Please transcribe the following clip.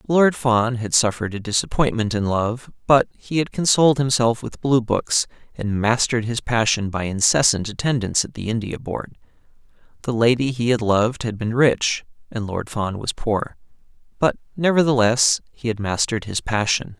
Lord Fawn had suffered a disappointment in love, but he had consoled himself with blue books and mastered his passion by incessant attendance at the India Board. The lady he had loved had been rich, and Lord Fawn was poor. But nevertheless, he had mastered his passion.